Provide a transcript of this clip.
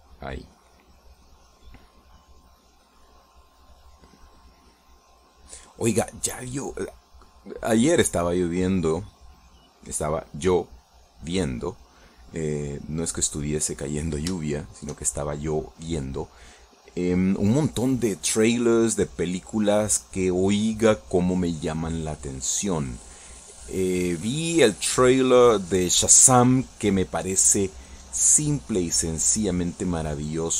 はい。Oiga, ayer estaba lloviendo, no es que estuviese cayendo lluvia, sino que estaba lloviendo. Un montón de trailers de películas que, oiga, cómo me llaman la atención. Vi el trailer de Shazam, que me parece simple y sencillamente maravilloso.